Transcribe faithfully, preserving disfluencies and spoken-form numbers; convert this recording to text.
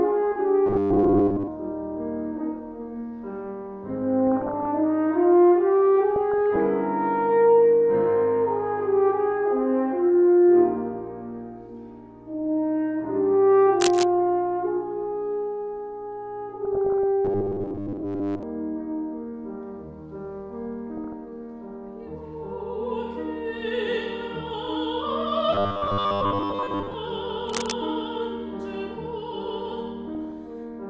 (no speech)